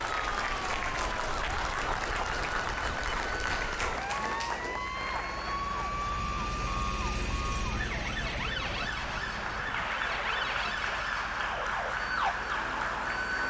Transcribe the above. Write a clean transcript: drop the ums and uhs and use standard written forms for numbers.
(no speech)